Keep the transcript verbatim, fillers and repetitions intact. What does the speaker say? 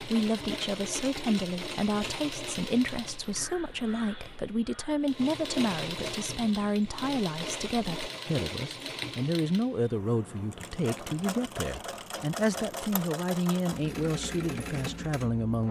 We loved each other so tenderly, and our tastes and interests were so much alike that we determined never to marry but to spend our entire lives together. Ahead of us, and there is no other road for you to take till you get there. And as that thing you're riding in ain't well suited to fast traveling among